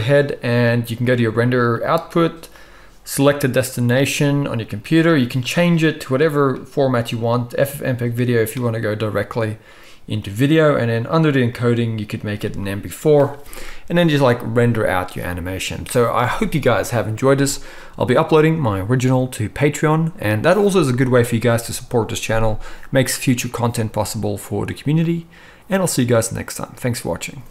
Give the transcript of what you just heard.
ahead and you can go to your render output, select a destination on your computer. You can change it to whatever format you want. FFmpeg video if you want to go directly into video, and then under the encoding you could make it an MP4 and then just like render out your animation. So I hope you guys have enjoyed this. I'll be uploading my original to Patreon, and that also is a good way for you guys to support this channel. It makes future content possible for the community, and I'll see you guys next time. Thanks for watching.